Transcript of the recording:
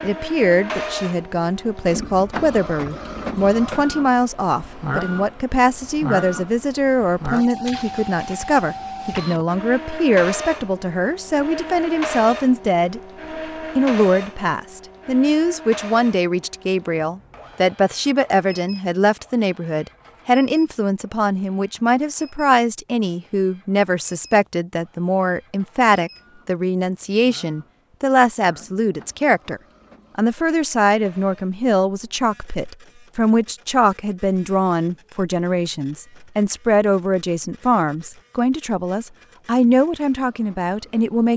It appeared that she had gone to a place called Weatherbury, more than 20 miles off, but in what capacity, whether as a visitor or permanently, he could not discover. He could no longer appear respectable to her, so he defended himself instead in a lurid past. The news, which one day reached Gabriel, that Bathsheba Everden had left the neighborhood, had an influence upon him which might have surprised any who never suspected that the more emphatic the renunciation, the less absolute its character. On the further side of Norcombe Hill was a chalk pit, from which chalk had been drawn for generations, and spread over adjacent farms. Going to trouble us? I know what I'm talking about, and it will make